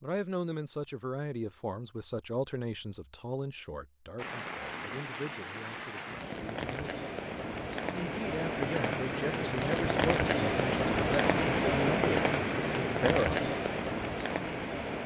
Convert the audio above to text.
But I have known them in such a variety of forms, with such alternations of tall and short, dark and bright, that individually I should have blushed. Indeed, after that, Lord Jefferson never spoke of his intentions to Beck, except in other things that seemed to bear on him.